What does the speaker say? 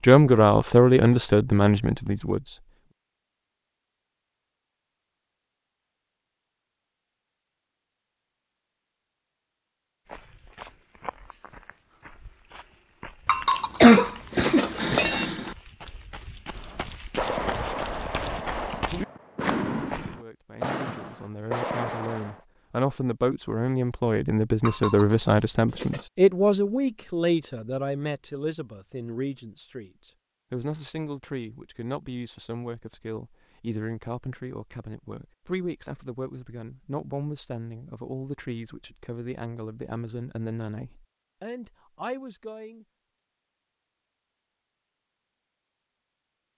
Joam Garral thoroughly understood the management of these woods. Worked by individuals on their own account alone, and often the boats were only employed in the business of the riverside establishments. It was a week later that I met Elizabeth in Regent Street. There was not a single tree which could not be used for some work of skill, either in carpentry or cabinet work. 3 weeks after the work was begun, not one was standing of all the trees which had covered the angle of the Amazon and the Nanay. And I was going